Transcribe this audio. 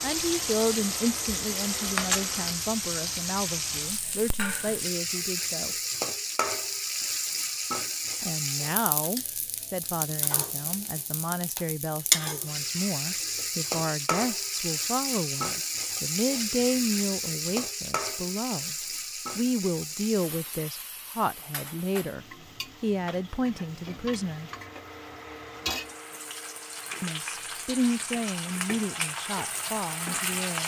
and he filled and instantly emptied another town bumper of the Malvoisie, lurching slightly as he did so. "And now," said Father Anselm, as the monastery bell sounded once more, "if our guests will follow us, the midday meal awaits us below. We will deal with this hothead later," he added, pointing to the prisoner. And a spitting flame immediately shot far into the air.